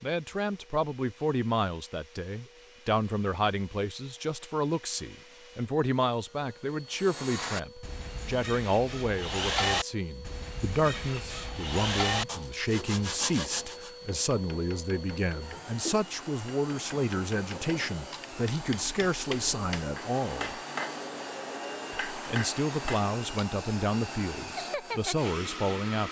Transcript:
They had tramped probably 40 miles that day, down from their hiding places just for a look-see, and 40 miles back they would cheerfully tramp, chattering all the way over what they had seen. The darkness, the rumbling, and the shaking ceased as suddenly as they began, and such was Warder Slater's agitation that he could scarcely sign at all. And still the plows went up and down the fields, the sowers following after.